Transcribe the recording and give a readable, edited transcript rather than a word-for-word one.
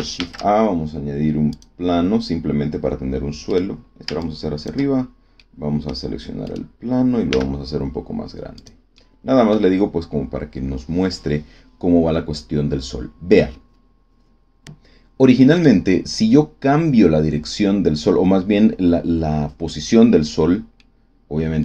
Shift A, vamos a añadir un plano simplemente para tener un suelo. Esto lo vamos a hacer hacia arriba. Vamos a seleccionar el plano y lo vamos a hacer un poco más grande. Nada más le digo pues como para que nos muestre cómo va la cuestión del sol. Vean. Originalmente, si yo cambio la dirección del sol, o más bien la posición del sol, obviamente